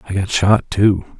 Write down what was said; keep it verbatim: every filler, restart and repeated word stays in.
I got shot too.